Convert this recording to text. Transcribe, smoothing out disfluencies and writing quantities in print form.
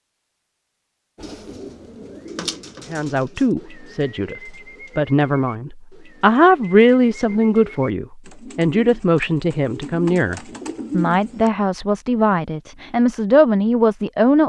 "Hands out too," said Judith. "But never mind. I have really something good for you." And Judith motioned to him to come nearer. Night the house was divided, and Mrs. Daubeny was the owner